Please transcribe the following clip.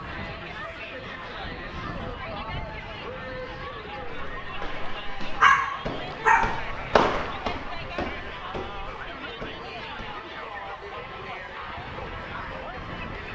(no speech)